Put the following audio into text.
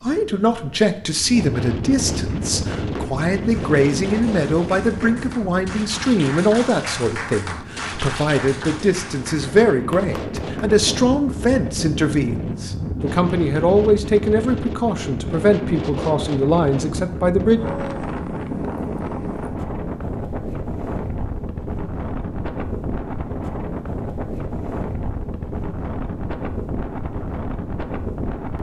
I do not object to see them at a distance, quietly grazing in a meadow by the brink of a winding stream and all that sort of thing, provided the distance is very great, and a strong fence intervenes. The company had always taken every precaution to prevent people crossing the lines except by the bridge.